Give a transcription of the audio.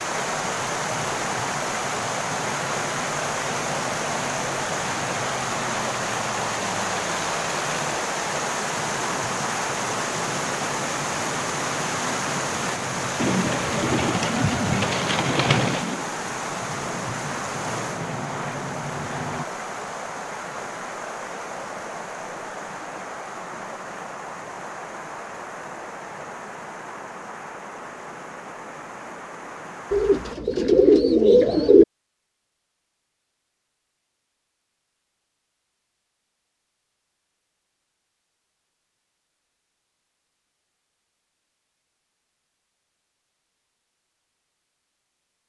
(no speech)